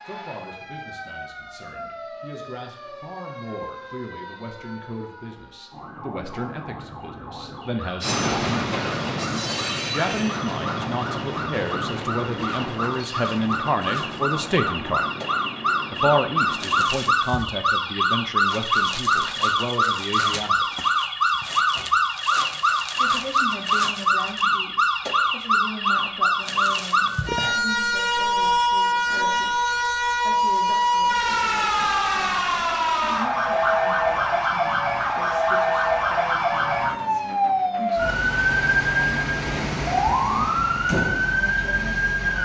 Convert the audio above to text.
So far as the businessman is concerned, he has grasped far more clearly the Western code of business, the Western ethics of business, than has the Japanese. The Japanese mind is not split hairs as to whether the emperor is heaven incarnate or the state incarnate. The Far East is the point of contact of the adventuring Western people, as well as of the Asiatics. The traditions of being a Grand East, such as women might adopt an early name, have been spread over through authority, but to the doctor, the physician, the significant counterpart of name is British Barrier Characters, English Japanese, Chinese, Japanese, German,